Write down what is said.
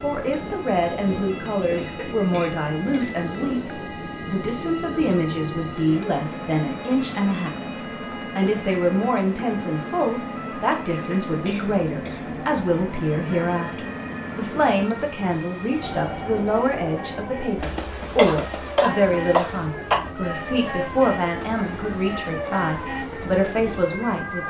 For if the red and blue colours were more dilute and weak, the distance of the images would be less than 1.5 inches, and if they were more intense and full, that distance would be greater, as will appear hereafter. The flame of the candle reached up to the lower edge of the paper, or a very little higher, for her feet before Van Emmon could reach her side, but her face was white with